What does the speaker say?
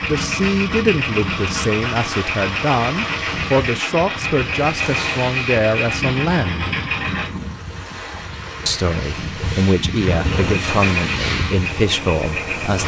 The sea didn't look the same as it had done, for the shocks were just as strong there as on land. Story in which Ia figured prominently in fish form as